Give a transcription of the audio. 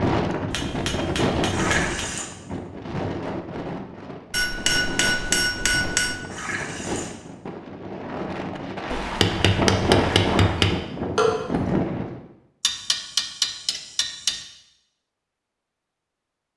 (no speech)